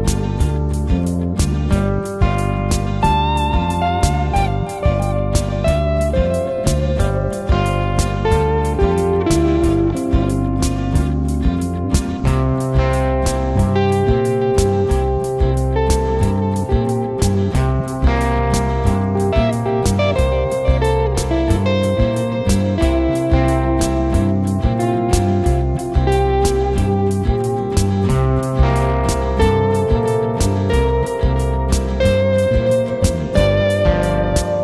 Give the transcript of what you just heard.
(no speech)